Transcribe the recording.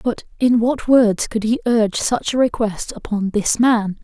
But in what words could he urge such a request upon this man?